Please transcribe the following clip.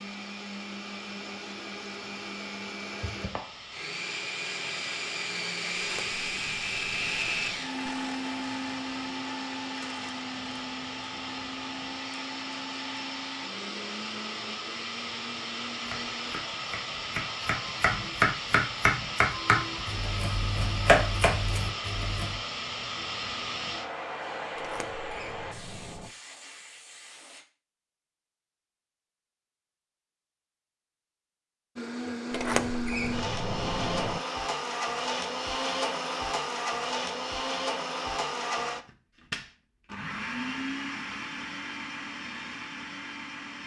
(no speech)